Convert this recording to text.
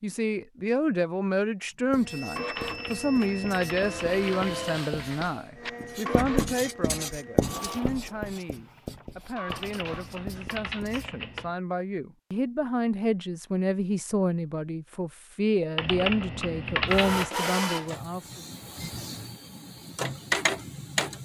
You see, the old devil murdered Sturm tonight. For some reason, I dare say you understand better than I. We found a paper on the beggar, written in Chinese, apparently an order for his assassination, signed by you. He hid behind hedges whenever he saw anybody, for fear the Undertaker or Mr. Bumble were after him.